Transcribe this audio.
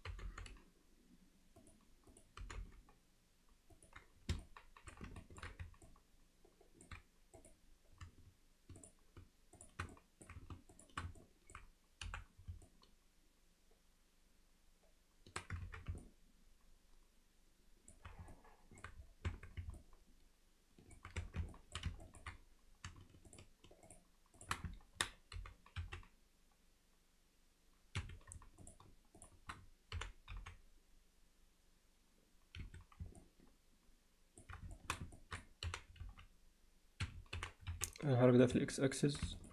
هنحرك ده في الاكس اكسس